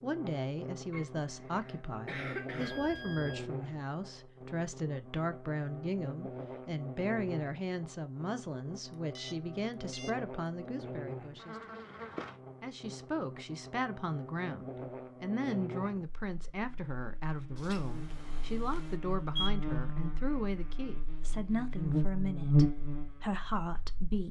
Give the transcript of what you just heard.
One day, as he was thus occupied, his wife emerged from the house, dressed in a dark brown gingham, and bearing in her hand some muslins, which she began to spread upon the gooseberry bushes. As she spoke, she spat upon the ground, and then, drawing the prince after her out of the room, she locked the door behind her and threw away the key. Said nothing for a minute. Her heart beat.